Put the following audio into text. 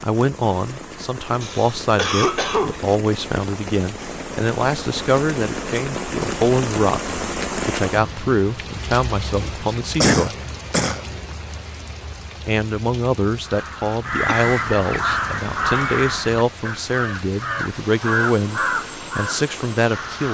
I went on, sometimes lost sight of it, but always found it again, and at last discovered that it came through a hole in the rock, which I got through, and found myself upon the seashore, and among others that called the Isle of Bells, about 10 days' sail from Serendib with a regular wind, and 6 from that of Kiel